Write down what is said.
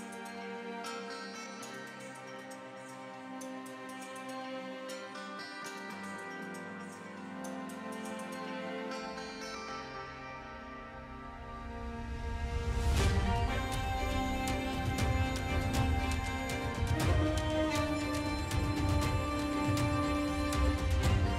(no speech)